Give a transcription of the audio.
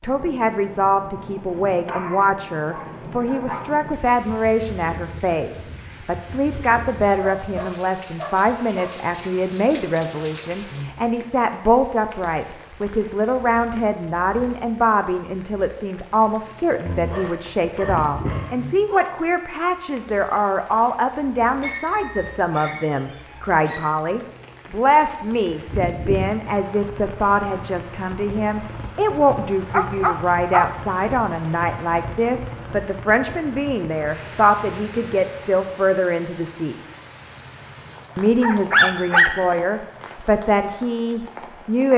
Toby had resolved to keep awake and watch her, for he was struck with admiration at her face. But sleep got the better of him in less than 5 minutes after he had made the resolution, and he sat bolt upright, with his little round head nodding and bobbing until it seemed almost certain that he would shake it off. "And see what queer patches there are all up and down the sides of some of them!" cried Polly. "Bless me!" said Ben, as if the thought had just come to him. "It won't do for you to ride outside on a night like this." But the Frenchman, being there, thought that he could get still further into the seat, meeting his angry employer, but that he knew